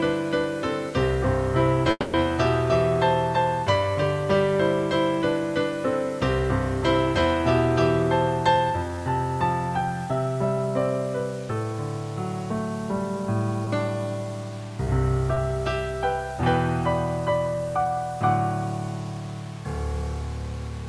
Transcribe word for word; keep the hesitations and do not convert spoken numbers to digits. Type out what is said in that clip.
(no speech)